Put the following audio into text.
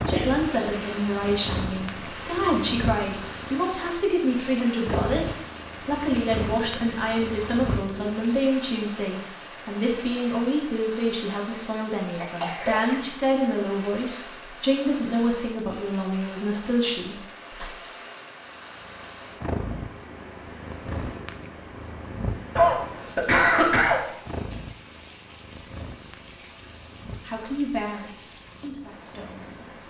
Jacqueline suddenly her eyes shining. Dad, she cried, you won't have to give me $300. Luckily, I'd washed and ironed her summer clothes on Monday and Tuesday, and this being only Thursday, she hasn't soiled any of them. Dan, she said in a low voice, Jane doesn't know a thing about your long illness, does she? How can you bear it? Into that stone.